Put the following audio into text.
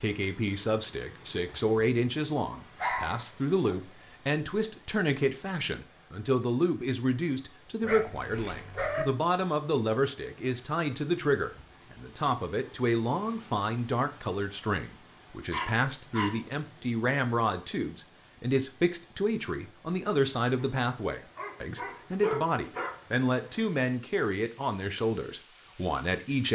Take a piece of stick 6 or 8 inches long, pass through the loop, and twist tourniquet fashion until the loop is reduced to the required length. The bottom of the lever stick is tied to the trigger, and the top of it to a long, fine, dark-colored string, which is passed through the empty ramrod tubes and is fixed to a tree on the other side of the pathway, legs, and its body, and let 2 men carry it on their shoulders, one at each